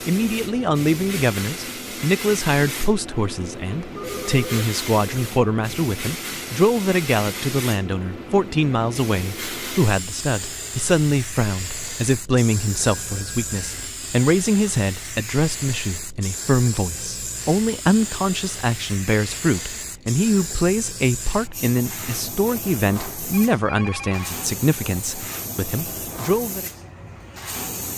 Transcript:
Immediately on leaving the governor's, Nicholas hired post horses and, taking his squadron quartermaster with him, drove at a gallop to the landowner 14 miles away, who had the stud. He suddenly frowned, as if blaming himself for his weakness, and raising his head, addressed Michoud in a firm voice. Only unconscious action bears fruit, and he who plays a part in an historic event never understands its significance. With him, drove at